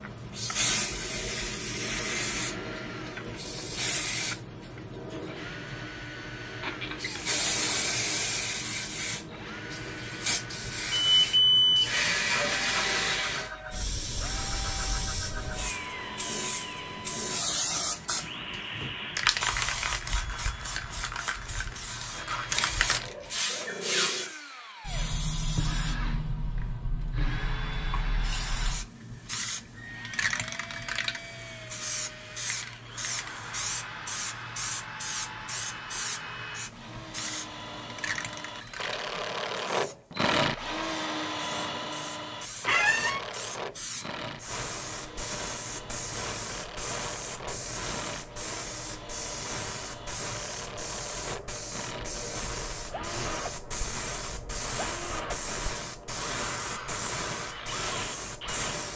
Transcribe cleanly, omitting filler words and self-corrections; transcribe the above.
(no speech)